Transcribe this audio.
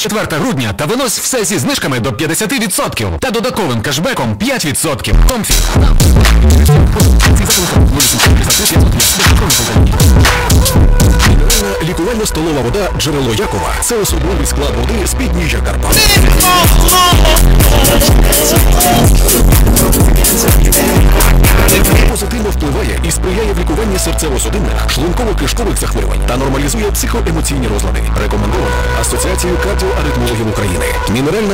4 грудня та винось все зі знижками до 50% та додатковим кешбеком 5%. Comfy. Лікувальна столова вода «Джерело Якова» – це особливий склад води з підніжжя Карпат. Позитивно впливає і сприяє в лікуванні серцево-судинних, шлунково-кишкових захворювань та нормалізує психоемоційні розлади. Рекомендовано Асоціацією кардіоаритмологів України. Мінеральна